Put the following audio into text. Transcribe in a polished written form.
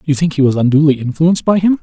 You think he was unduly influenced by him?